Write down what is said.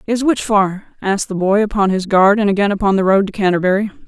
"Is which far?" asked the boy upon his guard and again upon the road to Canterbury.